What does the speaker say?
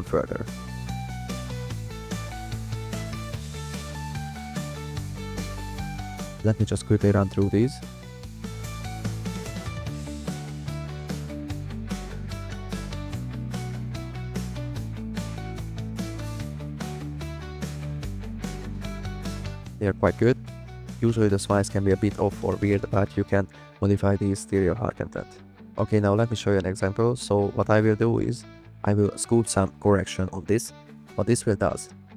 further. Let me just quickly run through these. They are quite good. Usually the slice can be a bit off or weird, but you can modify the stereo hard content. Okay, now let me show you an example. So what I will do is I will scoop some correction on this. What this will do